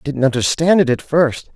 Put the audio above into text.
Didn't understand it at first.